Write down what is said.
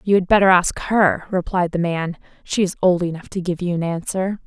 "You had better ask her," replied the man. "She is old enough to give you an answer."